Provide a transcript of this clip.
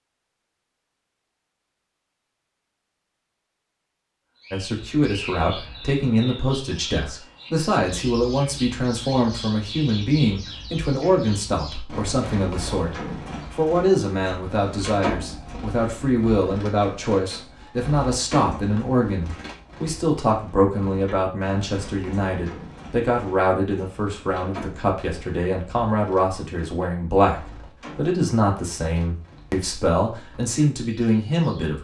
A circuitous route, taking in the postage desk. Besides, he will at once be transformed from a human being into an organ stop, or something of the sort. For what is a man without desires, without free will and without choice, if not a stop in an organ? We still talk brokenly about Manchester United. They got routed in the first round of the Cup yesterday, and Comrade Rossiter is wearing black. But it is not the same. Spell, and seemed to be doing him a bit of